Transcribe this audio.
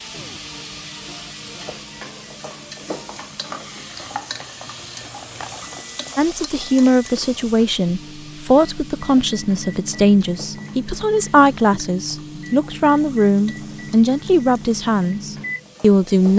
Sense of the humour of the situation, fought with the consciousness of its dangers. He put on his eyeglasses, looked round the room, and gently rubbed his hands. He will do